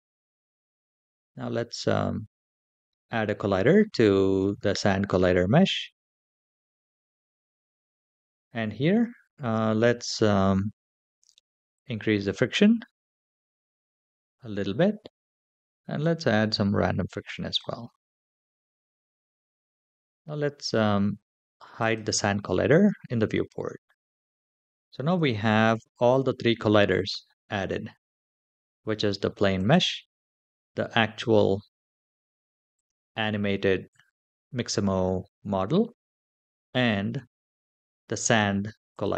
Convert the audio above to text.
Now let's add a collider to the sand collider mesh. And here, let's increase the friction a little bit. And let's add some random friction as well. Now let's hide the sand collider in the viewport. So now we have all the 3 colliders added, which is the plane mesh, the actual animated Mixamo model, and the sand collider.